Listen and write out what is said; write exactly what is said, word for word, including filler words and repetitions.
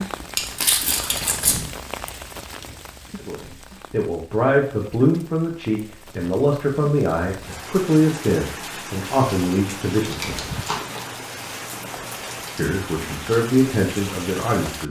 It will drive the bloom from the cheek and the luster from the eye as quickly as thin, and often leads to viciousness. Here's which can serve the attention of their audiences.